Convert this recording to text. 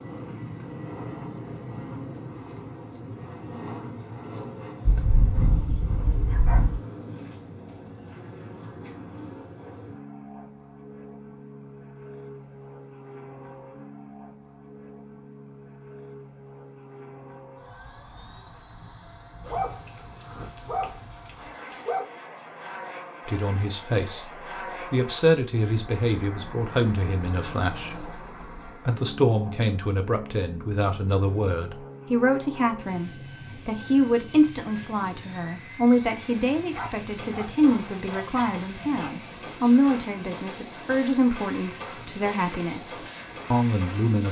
On his face. The absurdity of his behaviour was brought home to him in a flash, and the storm came to an abrupt end without another word. He wrote to Catherine that he would instantly fly to her, only that he daily expected his attendance would be required in town on military business of urgent importance to their happiness. Long and looming